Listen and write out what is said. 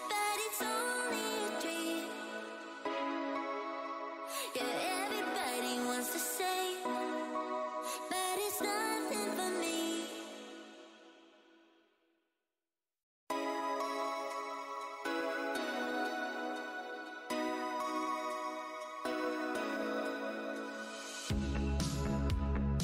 but it's only a dream. Yeah, everybody wants the same, but it's nothing for me.